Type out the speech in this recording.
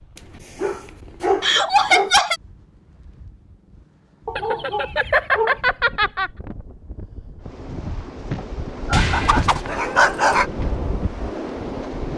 (no speech)